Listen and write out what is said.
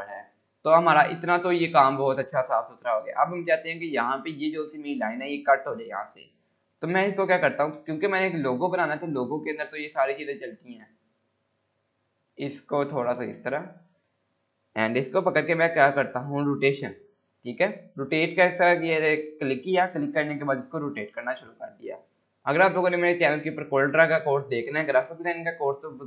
है। तो हमारा इतना तो ये काम बहुत अच्छा साफ सुथरा हो गया। अब हम चाहते हैं कि यहाँ पे ये जो सी मेरी लाइन है ये कट हो जाए यहाँ से। तो मैं इसको क्या करता हूँ, क्योंकि मैंने एक लोगो बनाना है तो लोगो के अंदर तो ये सारी चीज़ें चलती हैं। इसको थोड़ा सा इस तरह एंड इसको पकड़ के मैं क्या करता हूँ रोटेशन, ठीक है। रोटेट कैसा, ये क्लिक किया, क्लिक करने के बाद इसको रोटेट करना शुरू कर दिया। अगर आप लोगों ने मेरे चैनल के ऊपर कोल्ड्रा का कोर्स देखना है, ग्राफिक डिजाइन का कोर्स, तो